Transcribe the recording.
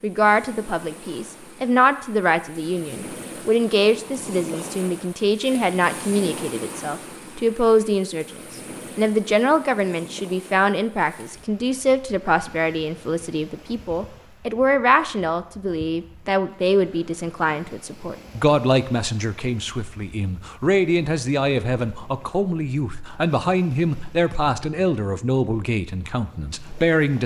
regard to the public peace, if not to the rights of the Union, would engage the citizens to whom the contagion had not communicated itself to oppose the insurgents, and if the general government should be found in practice conducive to the prosperity and felicity of the people, it were irrational to believe that they would be disinclined to its support. God-like messenger came swiftly in, radiant as the eye of heaven, a comely youth, and behind him there passed an elder of noble gait and countenance, bearing